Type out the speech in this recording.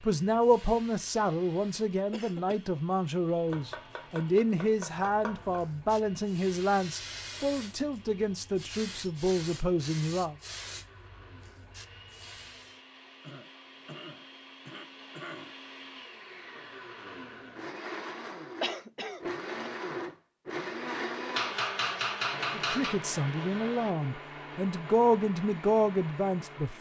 'Twas now upon the saddle once again the Knight of Mancha rose, and in his hand far balancing his lance, full tilt against the troops of bulls opposing he was. The cricket sounded an alarm, and Gog and Magog advanced before